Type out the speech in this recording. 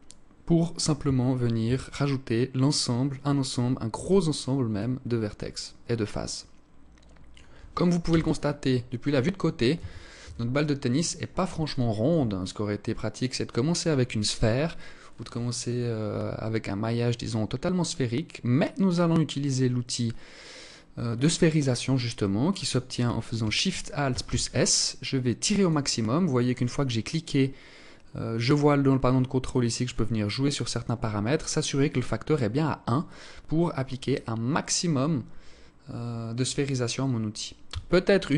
pour simplement venir rajouter l'ensemble, un gros ensemble même de vertex et de faces. Comme vous pouvez le constater depuis la vue de côté, notre balle de tennis n'est pas franchement ronde. Ce qui aurait été pratique, c'est de commencer avec une sphère ou de commencer avec un maillage, disons, totalement sphérique. Mais nous allons utiliser l'outil de sphérisation, justement, qui s'obtient en faisant Shift-Alt plus S. Je vais tirer au maximum. Vous voyez qu'une fois que j'ai cliqué, je vois dans le panneau de contrôle ici que je peux venir jouer sur certains paramètres, s'assurer que le facteur est bien à 1 pour appliquer un maximum de sphérisation à mon outil. Peut-être